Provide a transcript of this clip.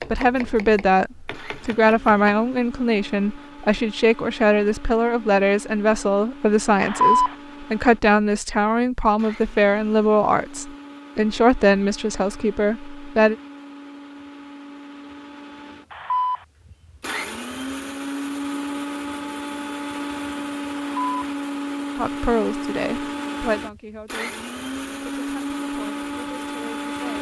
But heaven forbid that, to gratify my own inclination, I should shake or shatter this pillar of letters and vessel of the sciences, and cut down this towering palm of the fair and liberal arts. In short then, Mistress Housekeeper, that hot pearls today, replied Don Quixote.